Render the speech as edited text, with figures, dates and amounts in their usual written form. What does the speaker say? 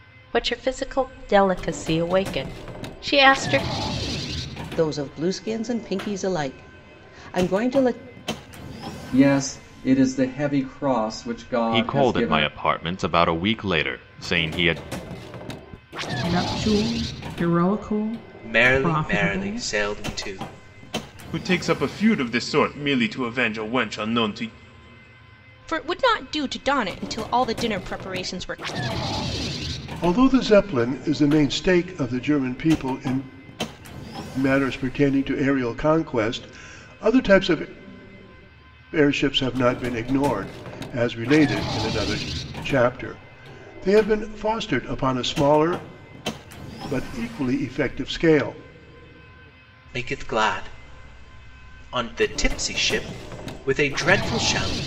what your physical delicacy awakened. She asked her, those of blueskins and pinkies alike. I'm going to let... Yes, it is the heavy cross which God He called at my apartment about a week later, saying he had... nuptial, heroical, merrily sailed we two. Who takes up a feud of this sort merely to avenge a wench unknown to... For it would not do to don it until all the dinner preparations were... Although the Zeppelin is the main stake of the German people in matters pertaining to aerial conquest, other types of airships have not been ignored, as related in another chapter. They have been fostered upon a smaller but equally effective scale. Maketh glad. On the tipsy ship, with a dreadful shout,